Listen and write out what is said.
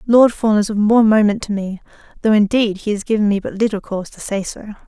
Lord Fawn is of more moment to me, though indeed he has given me but little cause to say so.